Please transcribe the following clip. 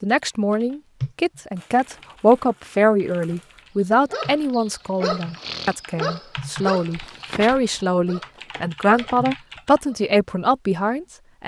The next morning, Kit and Kat woke up very early, without anyone's calling them. Kat came, slowly, very slowly, and Grandmother buttoned the apron up behind